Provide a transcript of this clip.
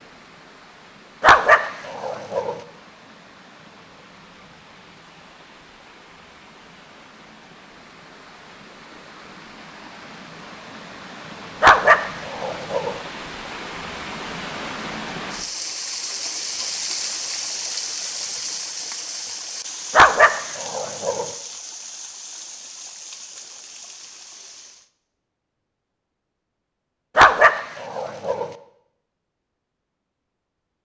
(no speech)